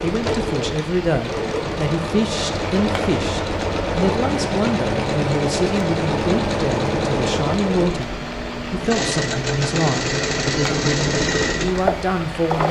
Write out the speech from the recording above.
He went to fish every day, and he fished and fished, and at last one day, when he was sitting looking deep down into the shining water, he felt something in his life that said to him, "You are done for now."